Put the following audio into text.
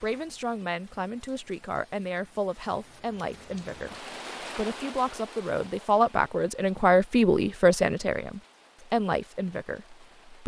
Brave and strong men climb into a streetcar, and they are full of health and life and vigor. But a few blocks up the road, they fall out backwards and inquire feebly for a sanitarium, and life and vigor.